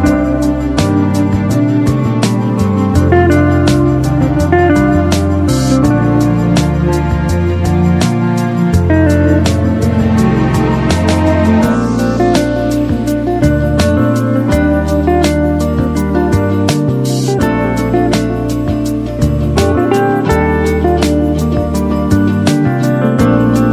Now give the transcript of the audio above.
(no speech)